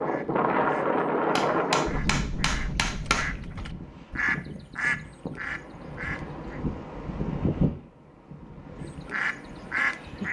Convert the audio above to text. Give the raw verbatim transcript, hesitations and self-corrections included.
(no speech)